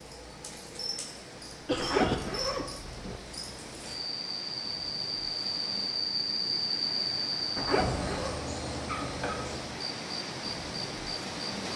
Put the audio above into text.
(no speech)